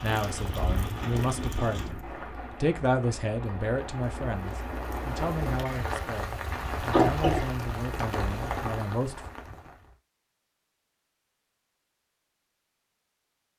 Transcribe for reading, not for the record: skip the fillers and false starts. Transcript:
Now, said Balin, we must depart. Take thou this head and bear it to my friends, and tell them how I have sped. And tell my friends in your company how I most